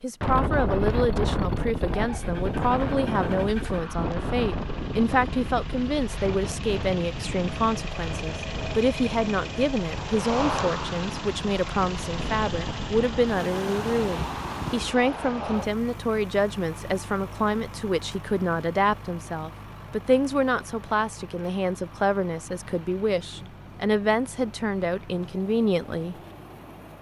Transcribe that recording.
His proffer of a little additional proof against them would probably have no influence on their fate. In fact, he felt convinced they would escape any extreme consequences. But if he had not given it, his own fortunes, which made a promising fabric, would have been utterly ruined. He shrank from condemnatory judgments as from a climate to which he could not adapt himself. But things were not so plastic in the hands of cleverness as could be wished, and events had turned out inconveniently.